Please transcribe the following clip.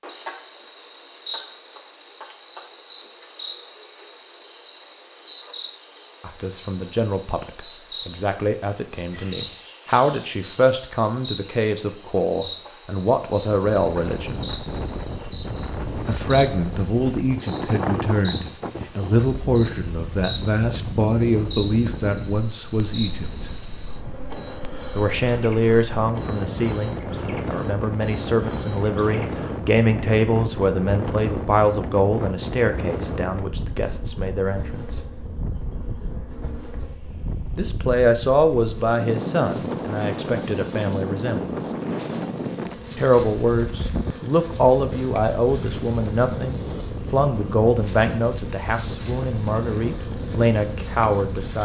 Actors from the general public, exactly as it came to me. How did she first come to the caves of Kor, and what was her real religion? A fragment of old Egypt had returned, a little portion of that vast body of belief that once was Egypt. There were chandeliers hung from the ceiling. I remember many servants in livery, gaming tables where the men played with piles of gold, and a staircase down which the guests made their entrance. This play I saw was by his son, and I expected a family resemblance. Terrible words. Look, all of you, I owed this woman nothing. Flung the gold and banknotes at the half-swooning Marguerite. Lena cowered beside